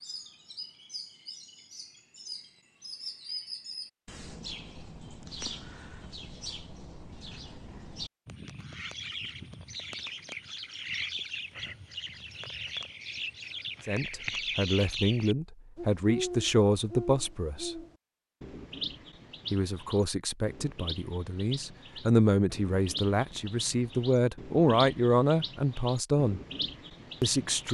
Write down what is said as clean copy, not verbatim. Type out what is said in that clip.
Zent had left England, had reached the shores of the Bosporus. He was of course expected by the orderlies, and the moment he raised the latch he received the word, "All right, Your Honour," and passed on. This extreme